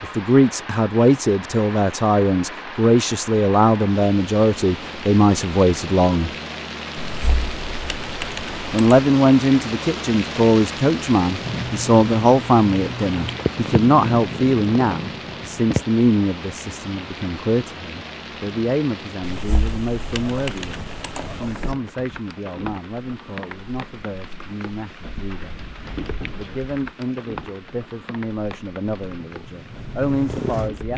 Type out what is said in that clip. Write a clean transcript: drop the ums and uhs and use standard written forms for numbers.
If the Greeks had waited till their tyrants graciously allowed them their majority, they might have waited long. When Levin went into the kitchen to call his coachman, he saw the whole family at dinner. He could not help feeling now, since the meaning of this system had become clear to him, that the aim of his energy was the most unworthy one. From his conversation with the old man, Levin thought he was not averse to new methods either. The given individual differed from the emotion of another individual, only insofar as the